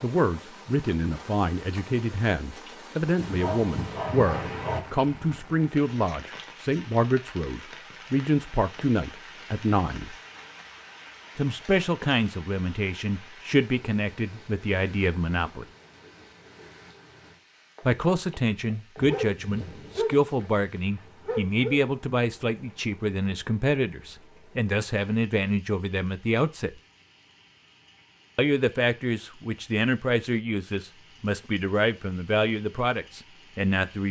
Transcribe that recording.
The words, written in a fine, educated hand, evidently a woman, were, "Come to Springfield Lodge, St. Margaret's Road, Regent's Park tonight at 9. Some special kinds of limitation should be connected with the idea of monopoly. By close attention, good judgment, skillful bargaining, he may be able to buy slightly cheaper than his competitors, and thus have an advantage over them at the outset. The value of the factors which the enterpriser uses must be derived from the value of the products, and not the